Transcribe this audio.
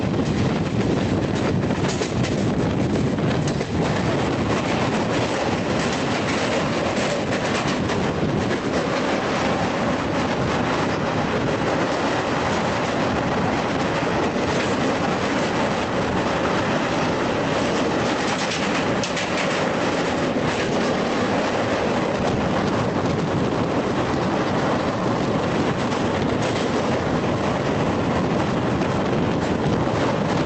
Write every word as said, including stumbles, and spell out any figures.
(no speech)